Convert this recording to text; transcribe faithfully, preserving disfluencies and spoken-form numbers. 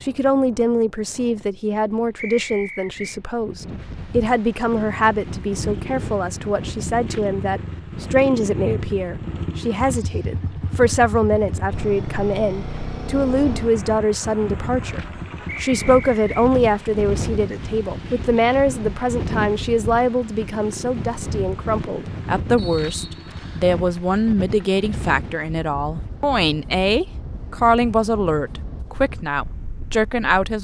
She could only dimly perceive that he had more traditions than she supposed. It had become her habit to be so careful as to what she said to him that, strange as it may appear, she hesitated, for several minutes after he had come in, to allude to his daughter's sudden departure. She spoke of it only after they were seated at table. With the manners of the present time, she is liable to become so dusty and crumpled. At the worst, there was one mitigating factor in it all. Coin, eh? Carling was alert, quick now, jerking out his